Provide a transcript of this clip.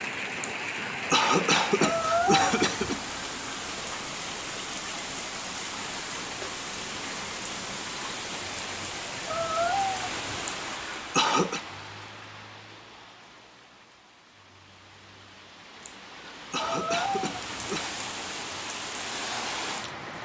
(no speech)